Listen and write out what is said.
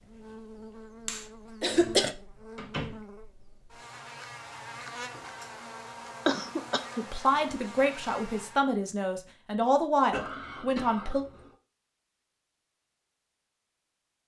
Plied to the grape shot with his thumb at his nose, and all the while went on